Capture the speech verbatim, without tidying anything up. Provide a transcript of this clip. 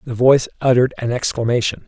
The voice uttered an exclamation.